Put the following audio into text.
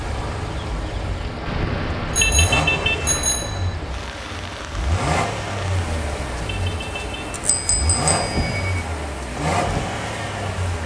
(no speech)